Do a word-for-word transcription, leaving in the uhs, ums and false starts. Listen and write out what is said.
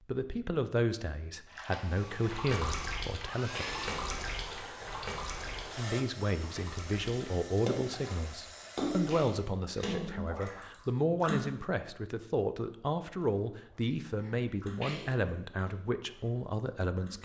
But the people of those days had no coherer or telephone. These waves into visual or audible signals. One dwells upon the subject, however, the more one is impressed with the thought that after all the ether may be the one element out of which all other elements